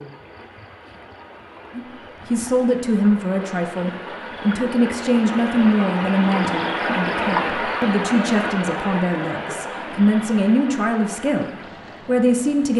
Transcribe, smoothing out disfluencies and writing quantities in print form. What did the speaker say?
He sold it to him for a trifle, and took in exchange nothing more than a mantle and a cap, of the two chieftains upon their legs, commencing a new trial of skill, where they seemed to get